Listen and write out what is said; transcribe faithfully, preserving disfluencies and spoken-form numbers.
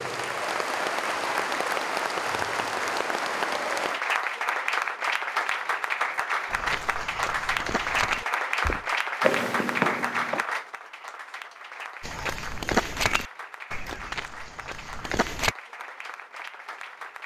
(no speech)